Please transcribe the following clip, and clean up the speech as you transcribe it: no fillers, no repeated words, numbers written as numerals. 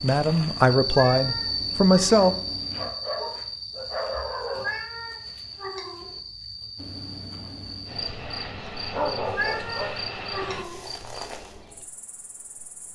"Madam," I replied, "for myself."